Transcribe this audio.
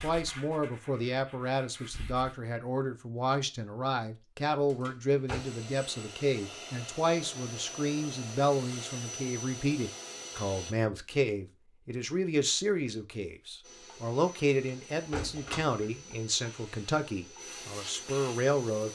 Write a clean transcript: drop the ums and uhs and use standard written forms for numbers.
twice more before the apparatus which the doctor had ordered from Washington arrived. Cattle weren't driven into the depths of the cave, and twice were the screams and bellowings from the cave repeated. Called Mammoth Cave, it is really a series of caves, are located in Edmonson County in central Kentucky on a spur railroad